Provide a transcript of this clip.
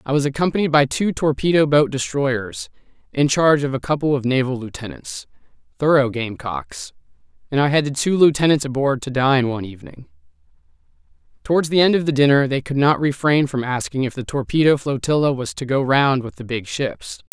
I was accompanied by 2 torpedo boat destroyers, in charge of a couple of naval lieutenants, thorough gamecocks, and I had the 2 lieutenants aboard to dine one evening. Towards the end of the dinner, they could not refrain from asking if the torpedo flotilla was to go round with the big ships.